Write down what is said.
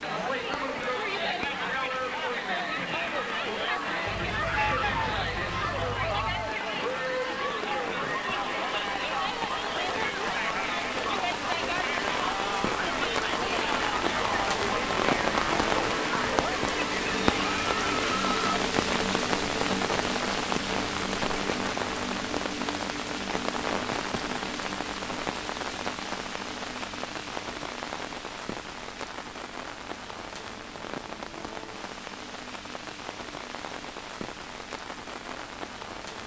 (no speech)